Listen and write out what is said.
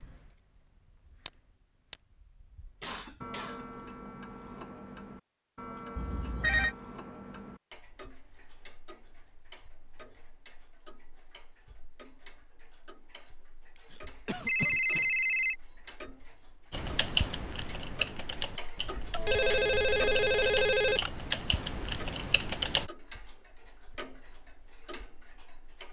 (no speech)